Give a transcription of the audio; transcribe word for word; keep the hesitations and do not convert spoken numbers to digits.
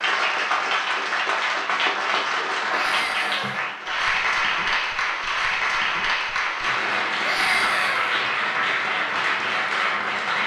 (no speech)